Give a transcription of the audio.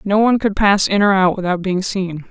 No one could pass in or out without being seen.